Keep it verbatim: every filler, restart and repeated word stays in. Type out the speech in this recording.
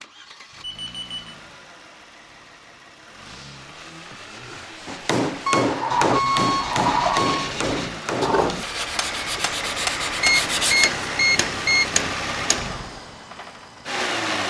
(no speech)